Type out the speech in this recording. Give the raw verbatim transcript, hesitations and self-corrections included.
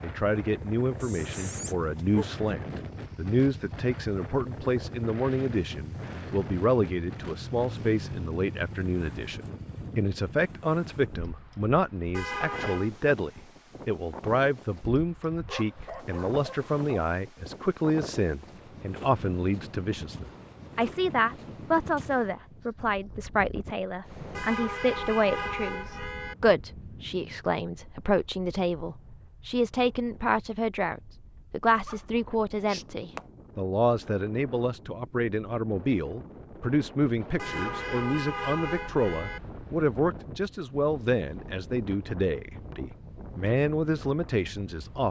They try to get new information or a new slant. The news that takes an important place in the morning edition will be relegated to a small space in the late afternoon edition. In its effect on its victim, monotony is actually deadly. It will drive the bloom from the cheek and the luster from the eye as quickly as sin, and often leads to viciousness. I see that, but also that, replied the sprightly tailor, and he stitched away at the trews. Good, she exclaimed, approaching the table. She has taken part of her draught. The glass is three quarters empty. The laws that enable us to operate an automobile, produce moving pictures, or music on the Victrola would have worked just as well then as they do today. Man with his limitations is often